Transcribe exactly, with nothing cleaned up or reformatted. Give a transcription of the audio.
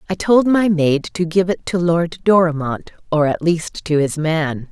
I told my maid to give it to Lord Dorimont, or at least to his man.